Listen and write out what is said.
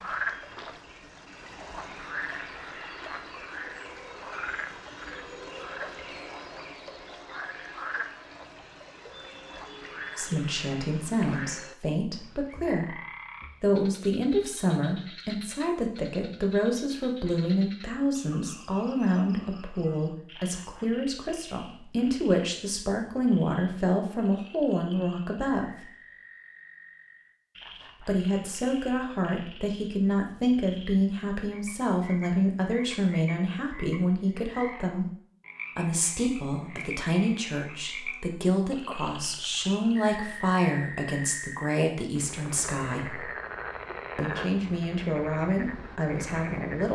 Some enchanting sounds, faint but clear. Though it was the end of summer, inside the thicket the roses were blooming in thousands all around a pool as clear as crystal, into which the sparkling water fell from a hole in the rock above. But he had so good a heart that he could not think of being happy himself and letting others remain unhappy when he could help them. On the steeple of the tiny church, the gilded cross shone like fire against the gray of the eastern sky. It changed me into a robin. I was having a little